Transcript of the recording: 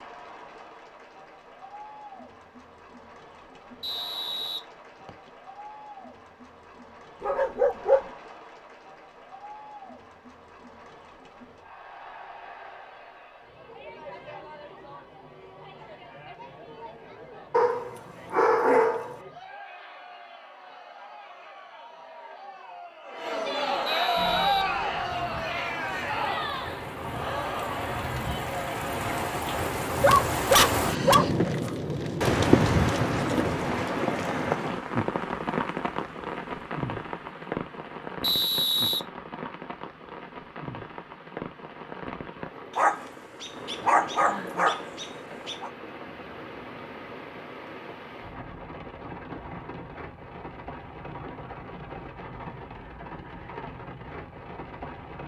(no speech)